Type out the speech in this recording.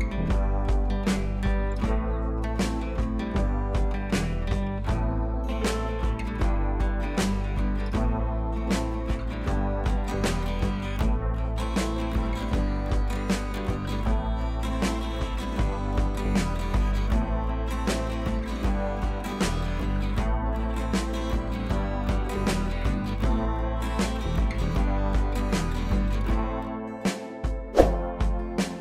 (no speech)